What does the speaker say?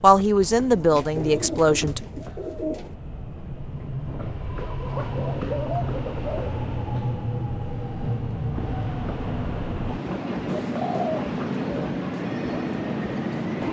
While he was in the building, the explosion